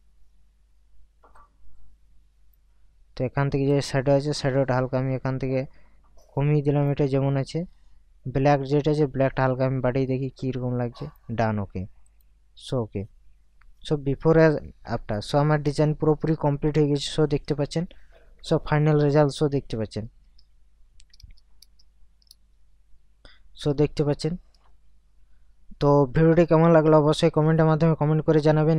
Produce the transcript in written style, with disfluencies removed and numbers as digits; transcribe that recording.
তো এখান থেকে যে শ্যাডো আছে শ্যাডোটা হালকা আমি এখান থেকে কমিয়ে দিলাম, এটা যেমন আছে। ব্ল্যাক যেটা আছে ব্ল্যাকটা হালকা আমি বাড়িয়ে দেখি কীরকম লাগছে। ডান, ওকে। So okay, so before after. So আমার ডিজাইন পুরোপুরি কমপ্লিট হয়ে গেছে। সো দেখতে পাচ্ছেন, সো ফাইনাল রেজাল্ট সো দেখতে পাচ্ছেন। তো ভিডিওটি কেমন লাগলো অবশ্যই কমেন্টের মাধ্যমে কমেন্ট করে জানাবেন।